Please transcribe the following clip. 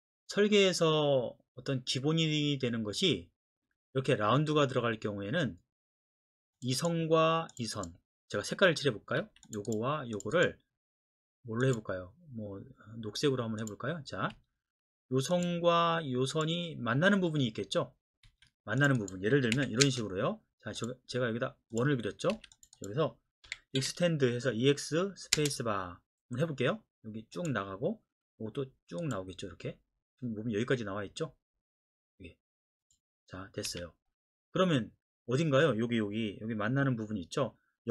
설계에서 어떤 기본이 되는 것이 이렇게 라운드가 들어갈 경우에는 이 선과 이 선, 제가 색깔을 칠해 볼까요? 요거와 요거를 뭘로 해볼까요? 뭐 녹색으로 한번 해볼까요? 자, 요 선과 요 선이 만나는 부분이 있겠죠? 만나는 부분, 예를 들면 이런 식으로요. 자, 제가 여기다 원을 그렸죠? 여기서 익스텐드 해서 EX 스페이스바 한번 해볼게요. 여기 쭉 나가고 이것도 쭉 나오겠죠? 이렇게 지금 보면 여기까지 나와 있죠? 여기. 자, 됐어요. 그러면 어딘가요? 여기 만나는 부분이 있죠?